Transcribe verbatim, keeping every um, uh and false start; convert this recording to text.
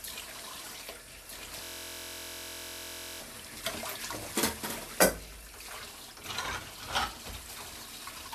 (no speech)